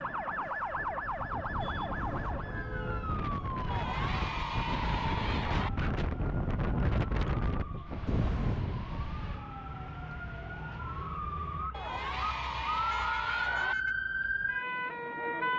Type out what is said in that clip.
(no speech)